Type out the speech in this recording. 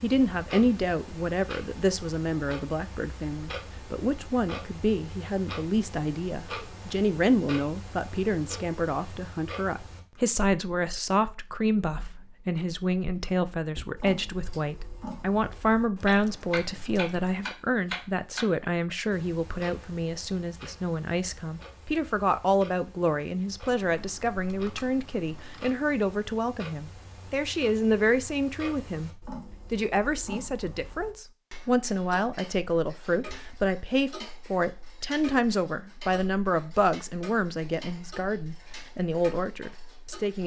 He didn't have any doubt whatever that this was a member of the blackbird family, but which one it could be he hadn't the least idea. Jenny Wren will know, thought Peter, and scampered off to hunt her up. His sides were a soft cream buff, and his wing and tail feathers were edged with white. I want Farmer Brown's boy to feel that I have earned that suet I am sure he will put out for me as soon as the snow and ice come. Peter forgot all about Glory in his pleasure at discovering the returned kitty, and hurried over to welcome him. There she is in the very same tree with him. Did you ever see such a difference? Once in a while I take a little fruit, but I pay for it 10 times over by the number of bugs and worms I get in his garden and the old orchard. Staking